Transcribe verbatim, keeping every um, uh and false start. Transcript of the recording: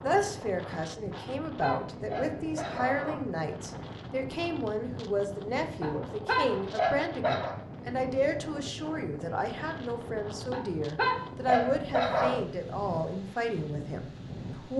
Thus, fair cousin, it came about that with these hireling knights there came one who was the nephew of the King of Brandegond. And I dare to assure you that I have no friend so dear that I would have fainted at all in fighting with him.